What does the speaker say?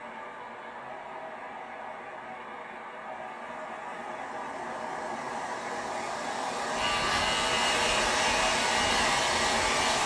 (no speech)